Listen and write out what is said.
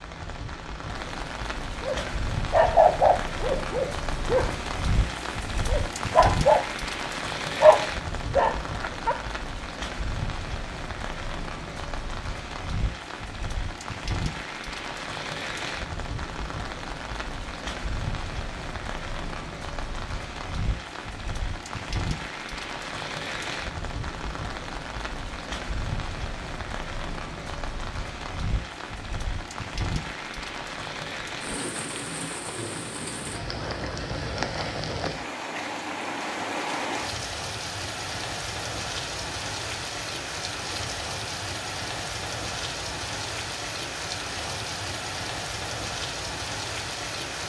(no speech)